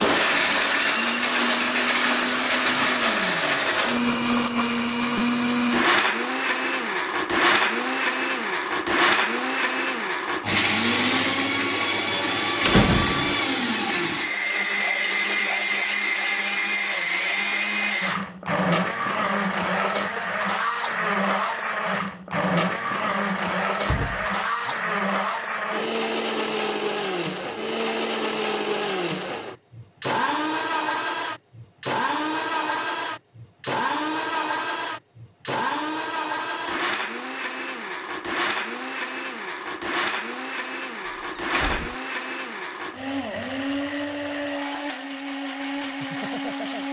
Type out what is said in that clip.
(no speech)